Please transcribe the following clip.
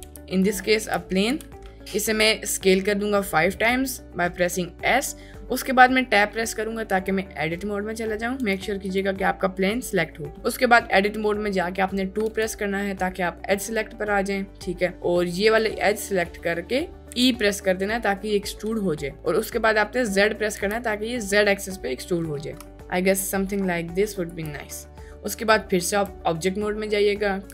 in this case a plane. इसे मैं scale कर दूंगा 5 times बाय प्रेसिंग S। उसके बाद मैं टैब प्रेस करूंगा ताकि मैं एडिट मोड में चला जाऊं। मेक श्योर कीजिएगा कि आपका प्लेन सिलेक्ट हो। उसके बाद एडिट मोड में जाके आपने 2 प्रेस करना है ताकि आप एज सिलेक्ट पर आ जाएं, ठीक है। और ये वाले एज सिलेक्ट करके E प्रेस कर देना है ताकि ये एक्सट्रूड हो जाए। और उसके बाद आपने Z प्रेस करना है ताकि ये Z एक्सिस पे एक्सट्रूड हो जाए। I guess something like this would be nice. उसके बाद फिर से आप ऑब्जेक्ट मोड में जाइएगा,